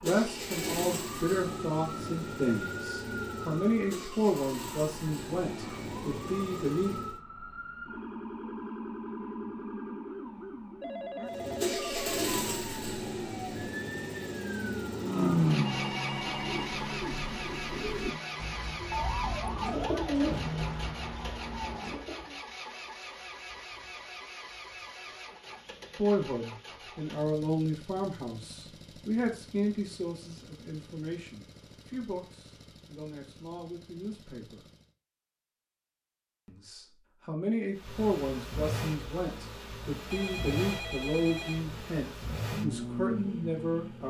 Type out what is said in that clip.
Rest from all bitter thoughts and things. How many a poor one's blessings went with thee beneath. Boyhood, in our lonely farmhouse, we had scanty sources of information, few books, and only a small weekly newspaper. How many a poor one's blessings went with thee beneath the low green tent, whose curtain never